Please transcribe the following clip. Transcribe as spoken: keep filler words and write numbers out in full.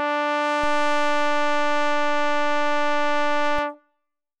(no speech)